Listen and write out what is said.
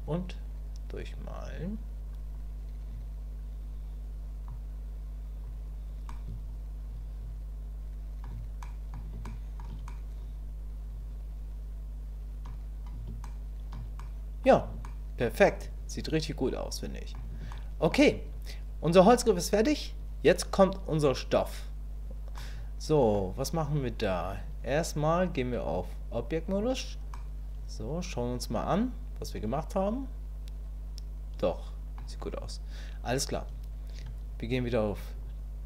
und durchmalen. Ja, perfekt. Sieht richtig gut aus, finde ich. Okay, unser Holzgriff ist fertig. Jetzt kommt unser Stoff. So, was machen wir da? Erstmal gehen wir auf Objektmodus. So, schauen uns mal an, was wir gemacht haben. Doch, sieht gut aus. Alles klar. Wir gehen wieder auf